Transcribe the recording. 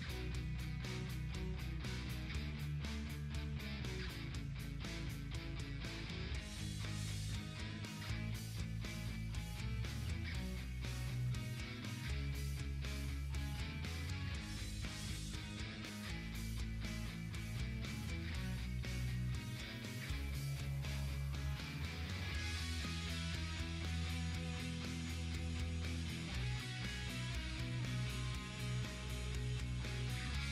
(no speech)